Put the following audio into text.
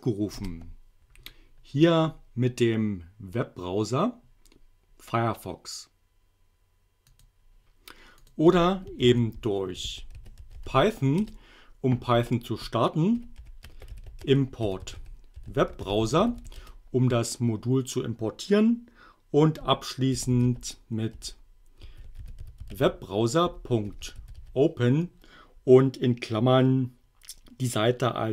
abgerufen. Hier mit dem Webbrowser Firefox. Oder eben durch Python, um Python zu starten, Import Webbrowser, um das Modul zu importieren und abschließend mit webbrowser.open und in Klammern die Seite als